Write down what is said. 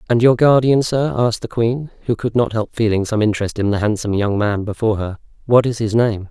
"And your guardian, sir?" asked the queen, who could not help feeling some interest in the handsome young man before her. "What is his name?"